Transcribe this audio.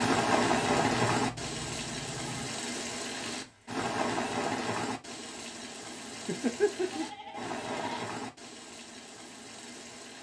(no speech)